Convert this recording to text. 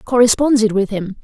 corresponded with him.